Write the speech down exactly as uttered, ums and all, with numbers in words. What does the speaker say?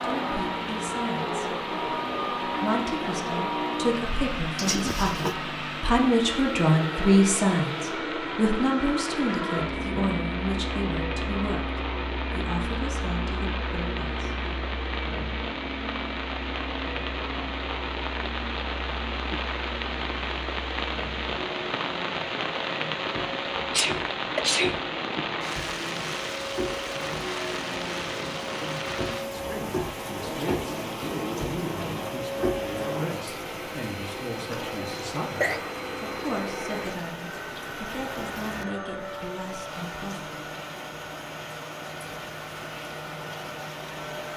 Complete silence. Monte Cristo took a paper from his pocket, upon which were drawn three signs, with numbers to indicate the order in which they were to be worked. He offered his hand to the baroness. Of course, said the baroness, but that does not make it less unpleasant.